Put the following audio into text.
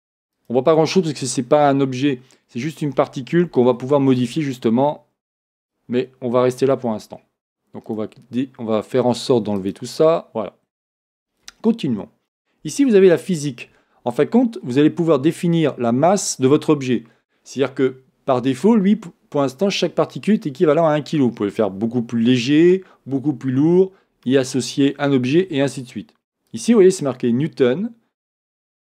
On ne voit pas grand-chose parce que ce n'est pas un objet, c'est juste une particule qu'on va pouvoir modifier justement. Mais on va rester là pour l'instant. Donc on va faire en sorte d'enlever tout ça. Voilà. Continuons. Ici, vous avez la physique. En fin de compte, vous allez pouvoir définir la masse de votre objet. C'est-à-dire que par défaut, lui, pour l'instant, chaque particule est équivalent à 1 kg. Vous pouvez le faire beaucoup plus léger, beaucoup plus lourd, y associer un objet et ainsi de suite. Ici, vous voyez, c'est marqué Newton.